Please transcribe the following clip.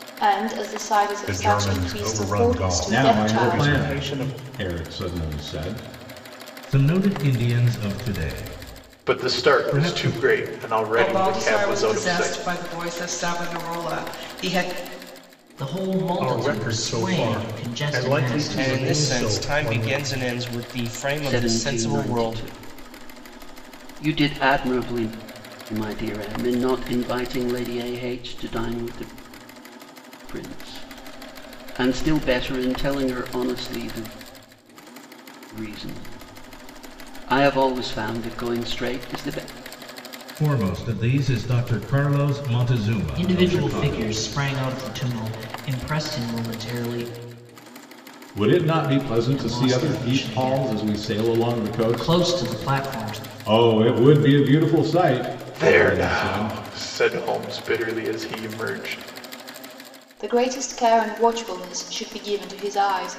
And as the sizes of such increased importance to deaf child, Eric suddenly said. The noted Indians of today. But the start was too great, and already the cab was out of sight. Possessed by the voice of Savonarola, he had the whole multitude swaying, congested, and in this sense, time begins and ends with the frame of the sensible world. You did admirably, my dear M, in not inviting Lady A.H. to dine with the Prince, and still better in telling her honestly the reason. I have always found that going straight is the best. Foremost of these is Dr. Carlos Montezuma. Individual figures sprang out of the tumult, impressed him momentarily. Would it not be pleasant to see other deep halls as we sail along the coast? Close to the platforms. Oh, it would be a beautiful sight. There now, said Holmes bitterly as he emerged. The greatest care and watchfulness should be given to his eyes,